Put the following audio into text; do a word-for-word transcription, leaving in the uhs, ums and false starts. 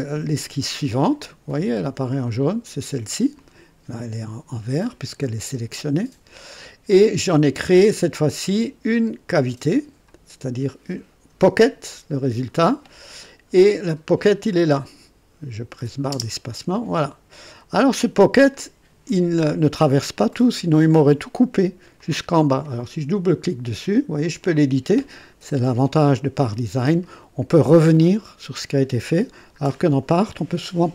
L'esquisse suivante, vous voyez, elle apparaît en jaune, c'est celle-ci. Là, elle est en, en vert puisqu'elle est sélectionnée. Et j'en ai créé cette fois-ci une cavité, c'est-à-dire une pocket, le résultat. Et le pocket, il est là. Je presse barre d'espacement, voilà. Alors ce pocket, il ne, ne traverse pas tout, sinon il m'aurait tout coupé jusqu'en bas. Alors si je double-clique dessus, vous voyez, je peux l'éditer. C'est l'avantage de Part Design. On peut revenir sur ce qui a été fait, alors que dans Part, on peut souvent